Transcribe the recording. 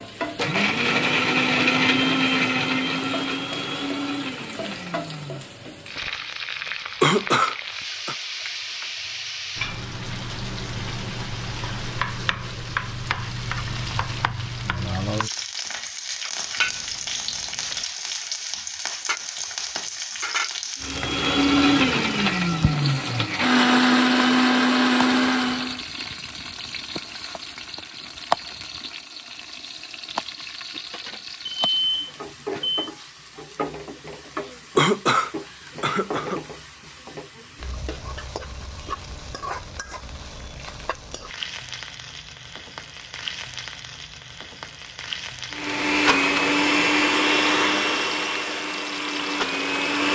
(no speech)